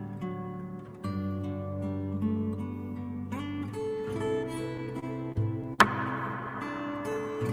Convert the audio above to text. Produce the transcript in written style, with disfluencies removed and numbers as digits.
(no speech)